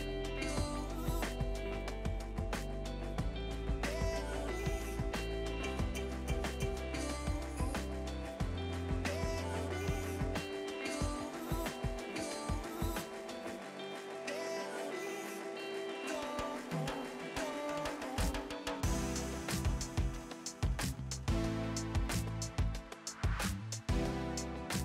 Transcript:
(no speech)